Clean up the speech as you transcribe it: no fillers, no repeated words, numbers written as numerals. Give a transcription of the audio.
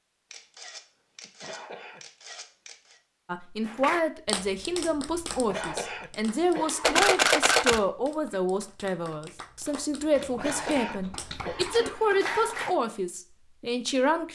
inquired at the Hindam post office, and there was quite a stir over the lost travelers. "Something dreadful has happened. It's that horrid post office!" And she rang